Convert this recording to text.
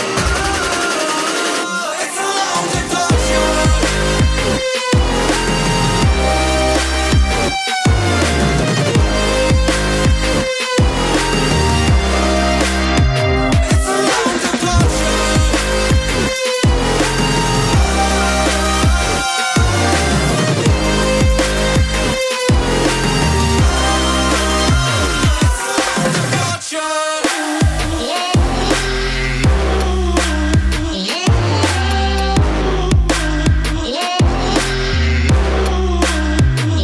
(no speech)